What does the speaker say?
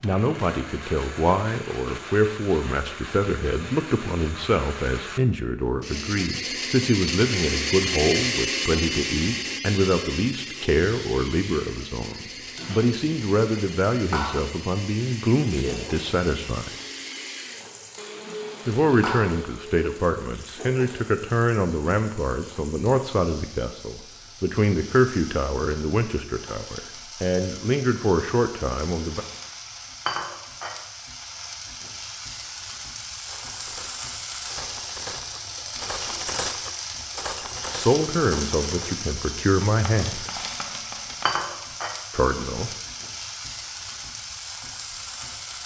Now nobody could tell why or wherefore Master Featherhead looked upon himself as injured or aggrieved, since he was living in a good hole with plenty to eat, and without the least care or labor of his own. But he seemed rather to value himself upon being gloomy and dissatisfied. Before returning to the state apartments, Henry took a turn on the ramparts on the north side of the castle, between the Curfew Tower and the Winchester Tower, and lingered for a short time on the sole terms on which you can procure my hand, Cardinal.